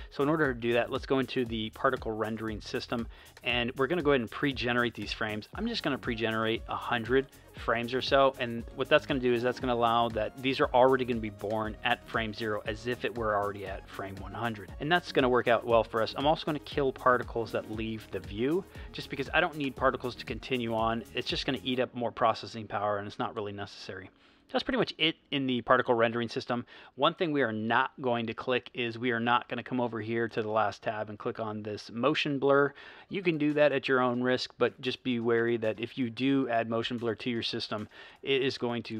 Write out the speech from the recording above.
So in order to do that, let's go into the particle rendering system, and we're going to go ahead and pre-generate these frames. I'm just going to pre-generate 100 frames or so, and what that's going to do is that's going to allow that these are already going to be born at frame 0 as if it were already at frame 100, and that's going to work out well for us. I'm also going to kill particles that leave the view, just because I don't need particles to continue on. It's just going to eat up more processing power, and it's not really necessary. That's pretty much it in the particle rendering system. One thing we are not going to click is we are not going to come over here to the last tab and click on this motion blur. You can do that at your own risk, but just be wary that if you do add motion blur to your system, it is going to